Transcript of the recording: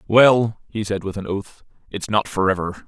"Well," he said with an oath, "it's not forever."